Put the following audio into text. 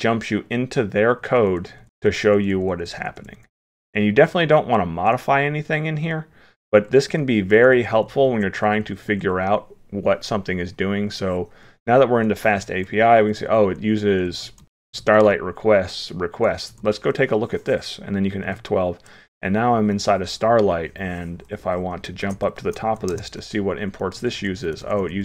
jumps you into their code to show you what is happening. And you definitely don't want to modify anything in here, but this can be very helpful when you're trying to figure out what something is doing. So now that we're into Fast API, we can say, oh, it uses Starlight request. Let's go take a look at this. And then you can F12. And now I'm inside of Starlight. And if I want to jump up to the top of this to see what imports this uses, oh, it uses